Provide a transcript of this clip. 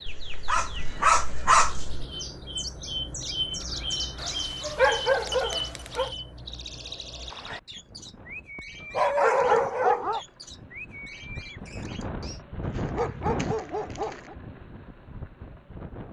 (no speech)